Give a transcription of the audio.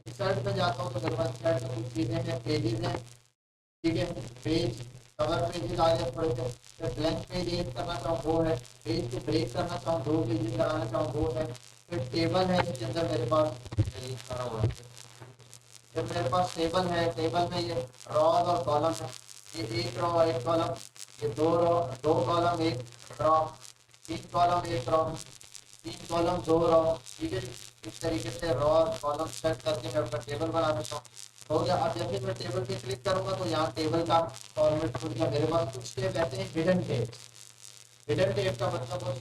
Insert में जाता हूँ तो मेरे पास क्या कुछ चीज़ें हैं, पेजेस हैं, ठीक है। पेज कवर पेजेस आ गए थोड़े से, ब्लैंक पेज ऐड करना चाहूँ वो है, पेज को ब्रेक करना चाहूँ 2 पेजेस कराना चाहूँ वो है। फिर टेबल है जिसके अंदर मेरे पास करा हुआ है, फिर मेरे पास टेबल है, टेबल में ये रॉज और कॉलम है, ये 1 रॉ 1 कॉलम, ये 2 raw 2 column 1 raw, 3 column 1 raw, 3 column 2 raw, ठीक है। इस तरीके से रॉ और कॉलम सेट करके मैं अपना टेबल बना देता हूँ, हो गया। अब जब भी मैं टेबल पे क्लिक करूँगा तो यहाँ टेबल का फॉर्मेट खुल गया मेरे पास। कुछ टेब रहते हैं हिडन टेब, हिडन टेब का मतलब